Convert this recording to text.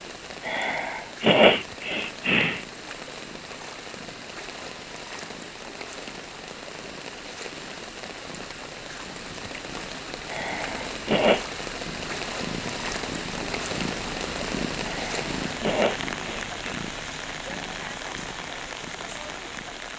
(no speech)